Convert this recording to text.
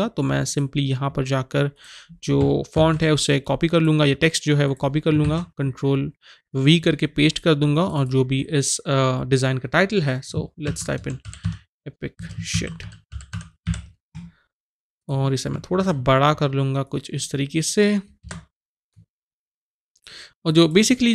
तो मैं सिंपली यहाँ पर जाकर जो फॉन्ट है उससे कॉपी कर लूँगा, ये टेक्स्ट जो है वो कॉपी कर लूँगा, Ctrl+V करके पेस्ट कर दूँगा और जो भी इस डिज़ाइन का टाइटल है, so let's type in epic shit, और इसे मैं थोड़ा सा बड़ा कर लूँगा कुछ इस तरीके से। और जो बेसिकली